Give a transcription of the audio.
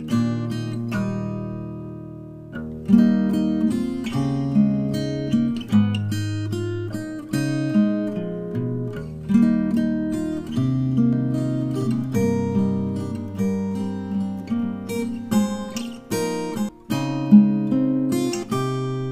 (no speech)